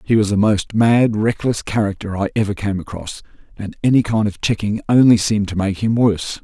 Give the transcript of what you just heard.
He was the most mad, reckless character I ever came across, and any kind of checking only seemed to make him worse.